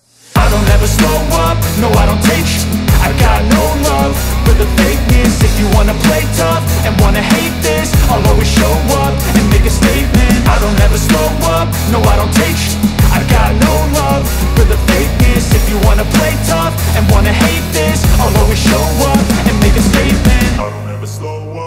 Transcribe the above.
I don't ever slow up, no I don't take I got no love for the fakeness. If you wanna play tough and wanna hate this, I'll always show up and make a statement. I don't ever slow up, no I don't take I got no love for the fakeness. If you wanna play tough and wanna hate this, I'll always show up and make a statement. I don't ever slow up.